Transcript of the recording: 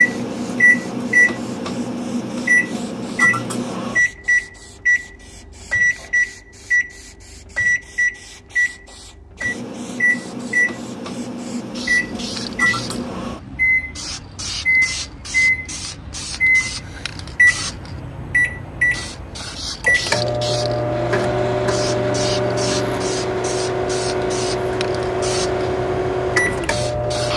(no speech)